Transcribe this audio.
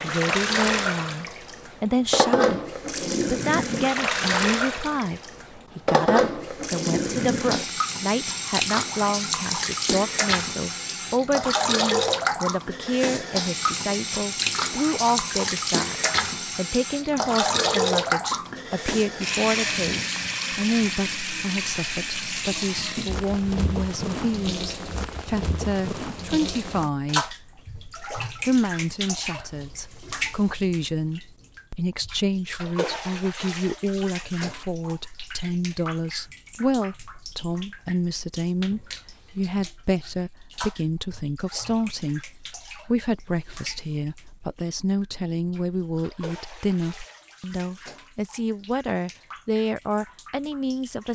waited a little while, and then shouted, but not getting any reply, he got up and went to the brook. Night had not long cast its dark mantle over the scene when the fakir and his disciple blew off their disguise, and taking their horses and luggage, appeared before the cave. "I know that I have suffered. That is for 1 year some fears." Chapter 25. The Mountain Shattered. Conclusion. In exchange for it, I will give you all I can afford, $10. Well, Tom and Mr. Damon, you had better begin to think of starting. We've had breakfast here, but there's no telling where we will eat dinner. No, and see whether there are any means of